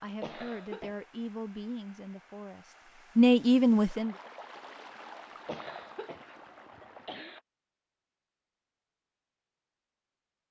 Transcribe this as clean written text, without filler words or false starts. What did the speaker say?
I have heard that there are evil beings in the forest, nay, even within.